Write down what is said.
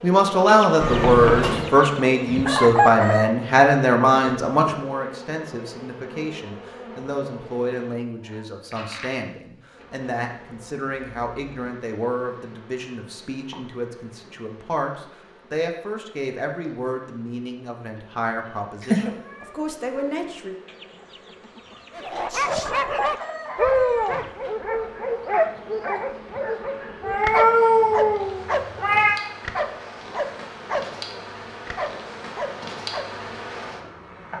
We must allow that the words, first made use of by men, had in their minds a much more extensive signification than those employed in languages of some standing, and that, considering how ignorant they were of the division of speech into its constituent parts, they at first gave every word the meaning of an entire proposition. Of course, they were natural.